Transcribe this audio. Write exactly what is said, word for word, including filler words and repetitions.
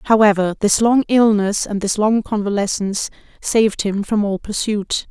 However, this long illness and this long convalescence saved him from all pursuit.